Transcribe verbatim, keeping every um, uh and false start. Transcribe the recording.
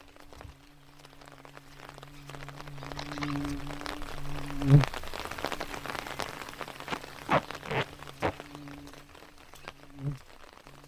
(no speech)